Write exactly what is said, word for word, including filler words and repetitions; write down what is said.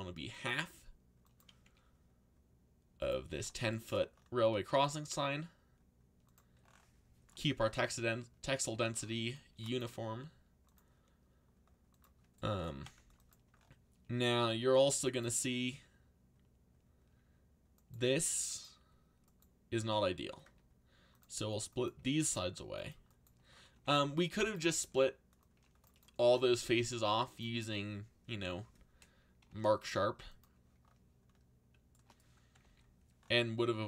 to be half of this ten foot railway crossing sign. Keep our textile density uniform. Um, now, you're also going to see this is not ideal. So we'll split these sides away. Um, we could have just split all those faces off using, you know, Mark Sharp. And would have